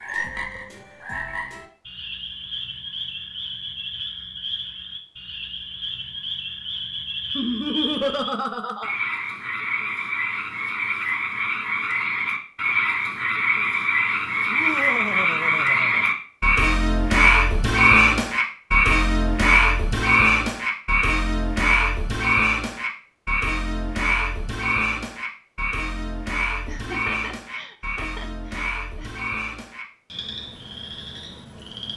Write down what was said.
(no speech)